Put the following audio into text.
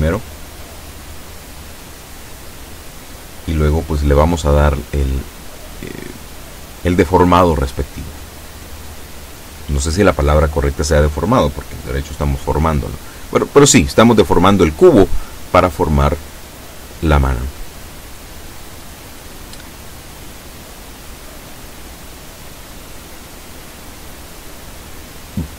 primero. Y luego pues le vamos a dar el deformado respectivo. No sé si la palabra correcta sea deformado, porque de hecho estamos formándolo. Bueno, pero sí, estamos deformando el cubo para formar la mano.